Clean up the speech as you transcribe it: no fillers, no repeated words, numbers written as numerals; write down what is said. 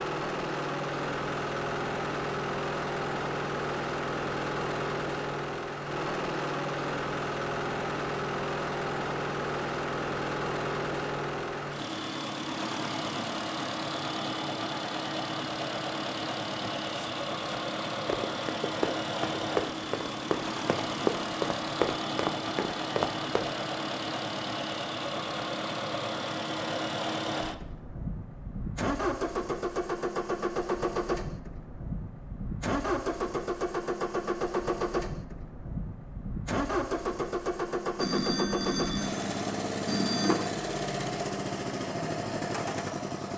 (no speech)